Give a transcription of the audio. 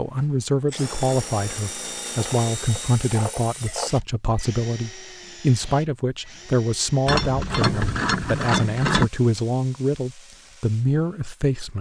unreservedly qualified her, as Weil confronted in thought with such a possibility, in spite of which there was small doubt for him that as an answer to his long riddle, the mere effacement